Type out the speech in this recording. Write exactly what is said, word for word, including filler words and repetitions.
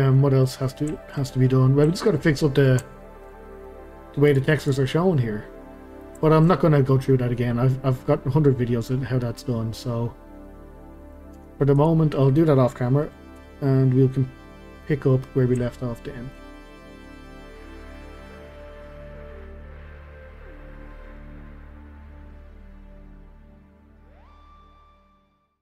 Um, what else has to has to be done? Well, we just got to fix up the the way the textures are shown here. But I'm not going to go through that again. I've I've got a hundred videos on how that's done. So for the moment, I'll do that off camera, and we can pick up where we left off then.